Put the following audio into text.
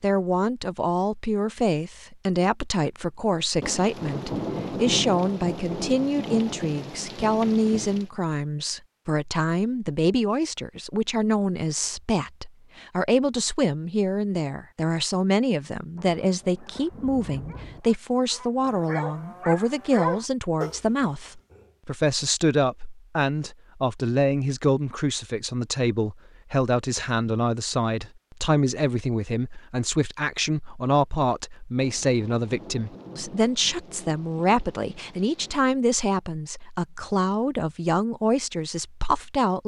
Their want of all pure faith and appetite for coarse excitement is shown by continued intrigues, calumnies, and crimes. For a time, the baby oysters, which are known as spat, are able to swim here and there. There are so many of them that as they keep moving, they force the water along, over the gills and towards the mouth. Professor stood up and, after laying his golden crucifix on the table, held out his hand on either side. Time is everything with him, and swift action on our part may save another victim. Then shuts them rapidly, and each time this happens, a cloud of young oysters is puffed out